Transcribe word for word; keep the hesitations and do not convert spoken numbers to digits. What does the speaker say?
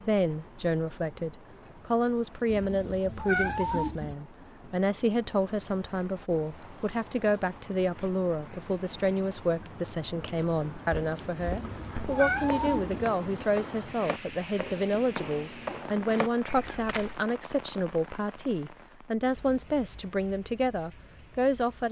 Then, Joan reflected, Colin was preeminently a prudent businessman, and as he had told her some time before, would have to go back to the Upper Leura before the strenuous work of the session came on. Bad enough for her, but what can you do with a girl who throws herself at the heads of ineligibles, and when one trots out an unexceptionable parti, and does one's best to bring them together, goes off at